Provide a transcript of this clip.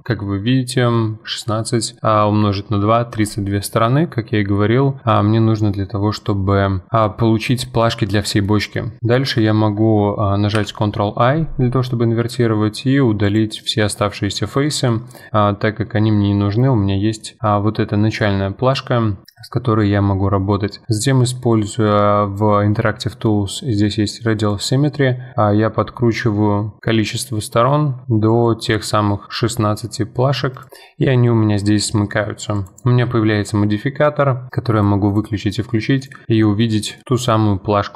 Как вы видите, 16 умножить на 2, 32 стороны, как я и говорил, мне нужно для того, чтобы получить плашки для всей бочки. Дальше я могу нажать Ctrl-I для того, чтобы инвертировать и удалить все оставшиеся фейсы, так как они мне не нужны. У меня есть вот эта начальная плашка, с которой я могу работать. Затем, используя в Interactive Tools, здесь есть Radial Symmetry, я подкручиваю количество сторон до тех самых 16 плашек, и они у меня здесь смыкаются. У меня появляется модификатор, который я могу выключить и включить, и увидеть ту самую плашку,